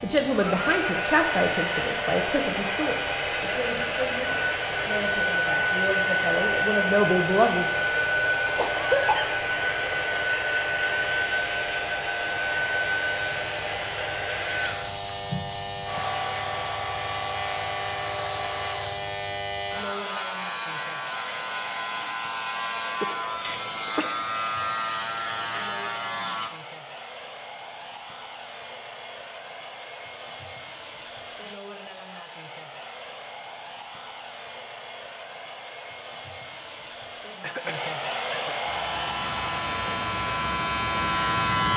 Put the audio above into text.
The gentleman behind him chastised him for this by a prick of his sword, which really stunned Richard. Never took him aback. He was a fellow, but one of noble blood.